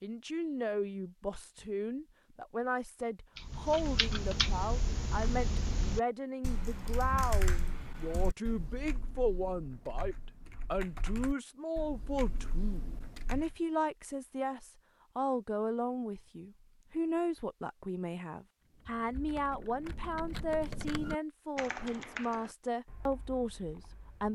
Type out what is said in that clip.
Didn't you know, you Bosstoon, that when I said holding the plough, I meant reddening the ground? You're too big for one bite, and too small for two. And if you like, says the ass, I'll go along with you. Who knows what luck we may have? Hand me out £1.13 and 4p, master. 12 daughters, and